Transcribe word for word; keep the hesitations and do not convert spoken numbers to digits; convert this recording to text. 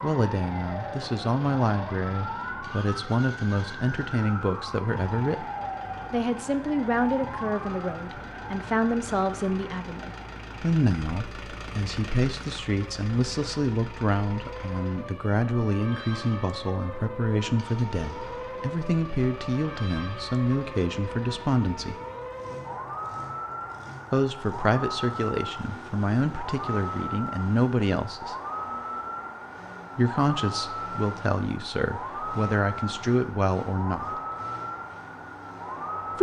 Well a day now, this is on my library, but it's one of the most entertaining books that were ever written. They had simply rounded a curve in the road and found themselves in the avenue. And now, as he paced the streets and listlessly looked round on the gradually increasing bustle in preparation for the day, everything appeared to yield to him some new occasion for despondency. Posed for private circulation, for my own particular reading and nobody else's. Your conscience will tell you, sir, whether I construe it well or not.